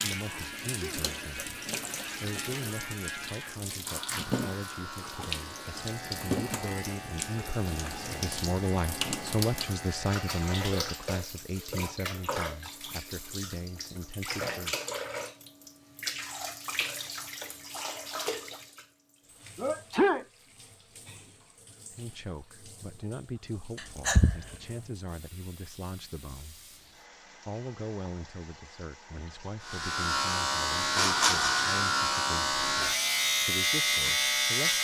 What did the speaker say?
the most extreme version. There is really nothing which quite conjures up the technology of today, a sense of the mutability and impermanence of this mortal life, so much as the sight of a member of the class of 1875 after 3 days intensive service. And choke, but do not be too hopeful, as the chances are that he will dislodge the bone. All will go well until the dessert, when his wife will begin trying to resist